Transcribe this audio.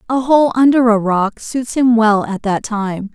A hole under a rock suits him well at that time.